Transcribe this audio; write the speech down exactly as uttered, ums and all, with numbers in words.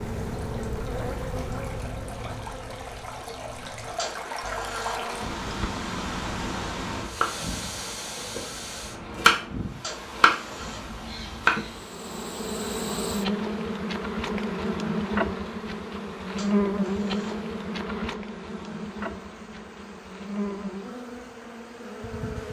(no speech)